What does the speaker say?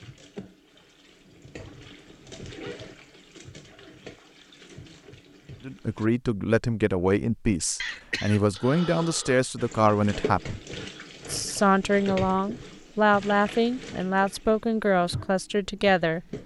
Agreed to let him get away in peace, and he was going down the stairs to the car when it happened. Sauntering along, loud laughing and loud-spoken girls clustered together